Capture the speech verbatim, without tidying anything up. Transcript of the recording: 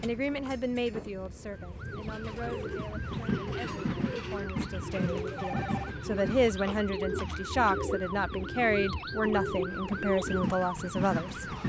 An agreement had been made with the old servant, and on the road the bailiff turned him everywhere the corn was still standing in the fields, so that his one hundred and sixty shocks that had not been carried were nothing in comparison with the losses of others.